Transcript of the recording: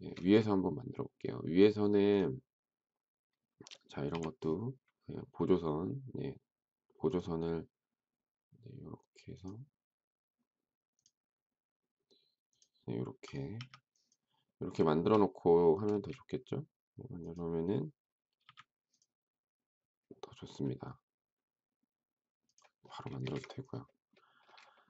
위에서 한번 만들어 볼게요. 위에서는 자 이런 것도 보조선, 보조선을 이렇게 해서 이렇게 만들어 놓고 하면 더 좋겠죠. 그러면은 더 좋습니다. 바로 만들어도 되고요.